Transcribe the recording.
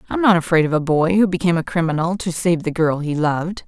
I'm not afraid of a boy who became a criminal to save the girl he loved.